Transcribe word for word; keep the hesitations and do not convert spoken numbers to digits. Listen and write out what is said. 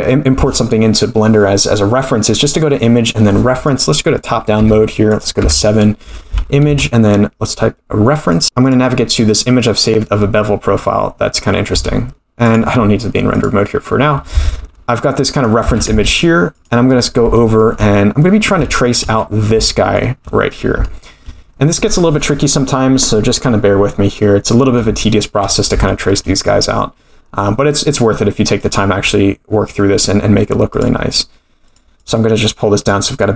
import something into Blender as, as a reference is just to go to image and then reference. Let's go to top-down mode here. Let's go to seven, image, and then let's type a reference. I'm going to navigate to this image I've saved of a bevel profile. That's kind of interesting. And I don't need to be in render mode here for now. I've got this kind of reference image here, and I'm going to go over and I'm going to be trying to trace out this guy right here. And this gets a little bit tricky sometimes, so just kind of bear with me here. It's a little bit of a tedious process to kind of trace these guys out. Um, but it's, it's worth it if you take the time to actually work through this and, and make it look really nice. So I'm going to just pull this down. So I've got a